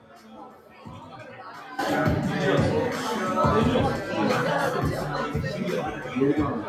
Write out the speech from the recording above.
(no speech)